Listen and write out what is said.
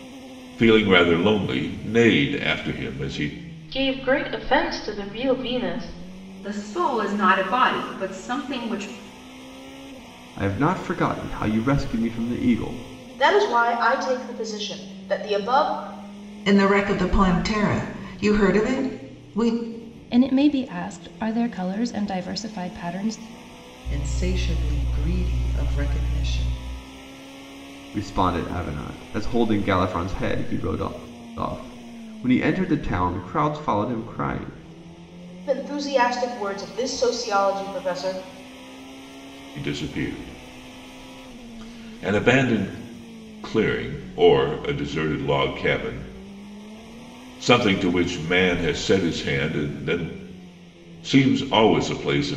feeling rather lonely, neighed after him as he gave great offense to the real Venus. The soul is not a body, but something which... I have not forgotten how you rescued me from the eagle. That is why I take the position that the above... In the wreck of the poem Terra, you heard of it? And it may be asked, are there colors and diversified patterns? Insatiably greedy of recognition, responded Avenant, as holding Gallifron's head he rode off. When he entered the town, crowds followed him crying. The enthusiastic words of this sociology professor. He disappeared. An abandoned clearing, or a deserted log cabin, something to which man has set his hand and then seems always a place